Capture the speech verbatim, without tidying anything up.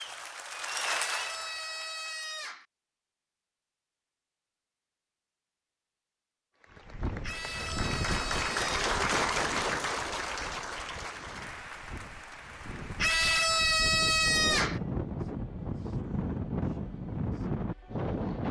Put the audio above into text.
(no speech)